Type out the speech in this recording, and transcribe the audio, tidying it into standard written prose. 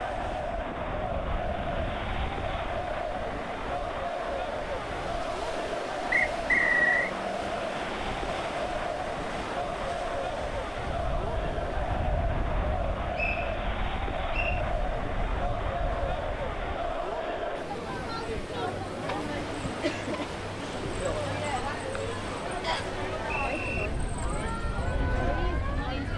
(no speech)